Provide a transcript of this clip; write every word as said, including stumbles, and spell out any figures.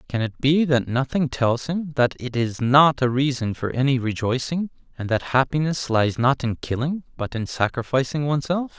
Can it be that nothing tells him that it is not a reason for any rejoicing, and that happiness lies not in killing, but in sacrificing oneself?